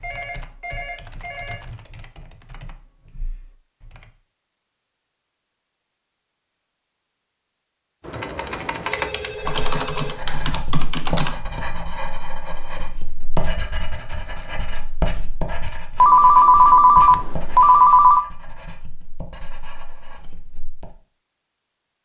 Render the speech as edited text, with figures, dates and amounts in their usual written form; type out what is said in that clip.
(no speech)